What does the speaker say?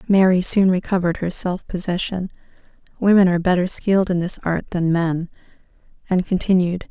Mary soon recovered her self-possession. Women are better skilled in this art than men, and continued,